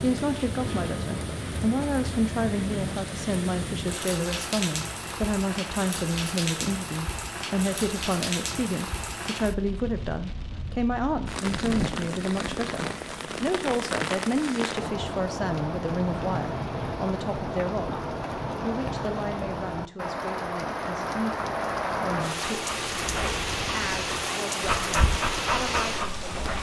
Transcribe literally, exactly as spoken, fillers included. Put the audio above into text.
He was like who got my letter, and while I was contriving here how to send my official gaoler from them, that I might have time for the intended interview, and had hit upon an expedient, which I believe would have done, came my aunt and furnished me with a much better. Note also that many used to fish for a salmon with a ring of wire on the top of their rod, through which the line may run to as great a length as any one may pitch. As was